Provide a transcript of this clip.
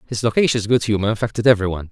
His loquacious good humor affected everyone.